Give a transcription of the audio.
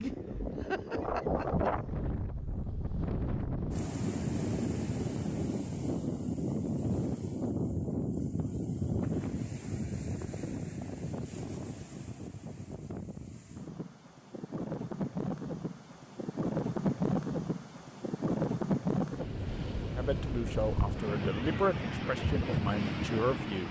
I meant to do so after a deliberate expression of my mature views.